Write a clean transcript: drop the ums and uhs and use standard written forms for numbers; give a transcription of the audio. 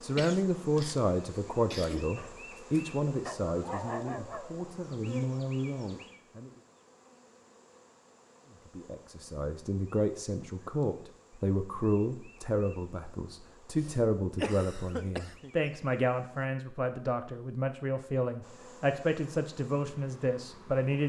Surrounding the four sides of a quadrangle, each one of its sides was nearly a quarter of a mile long, and it could be exercised in the great central court. They were cruel, terrible battles, too terrible to dwell upon here. Thanks, my gallant friends, replied the doctor, with much real feeling. I expected such devotion as this, but I needed